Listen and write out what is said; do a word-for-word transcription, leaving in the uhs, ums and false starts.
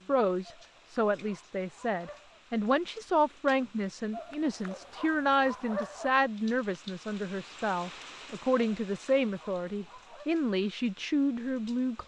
froze, so at least they said. And when she saw frankness and innocence tyrannized into sad nervousness under her spell, according to the same authority, inly she chewed her blue